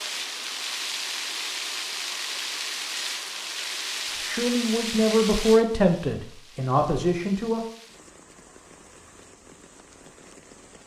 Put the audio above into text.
Shooting was never before attempted in opposition to a